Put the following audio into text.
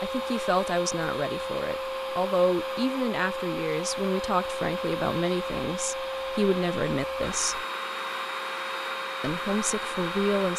I think he felt I was not ready for it. Although, even in after years, when we talked frankly about many things, he would never admit this. And homesick for real and